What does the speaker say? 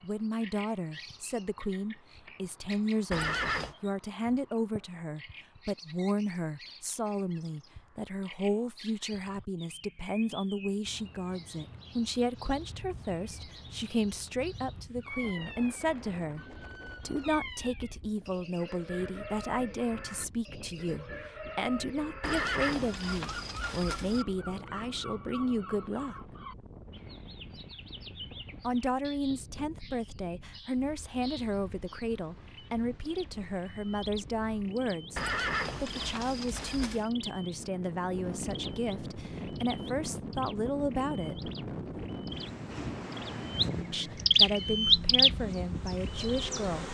"When my daughter," said the queen, "is 10 years old, you are to hand it over to her, but warn her solemnly that her whole future happiness depends on the way she guards it." When she had quenched her thirst, she came straight up to the queen and said to her, "Do not take it evil, noble lady, that I dare to speak to you, and do not be afraid of me, for it may be that I shall bring you good luck." On Dotterine's 10th birthday, her nurse handed her over the cradle and repeated to her her mother's dying words. But the child was too young to understand the value of such a gift, and at first thought little about it. That had been prepared for him by a Jewish girl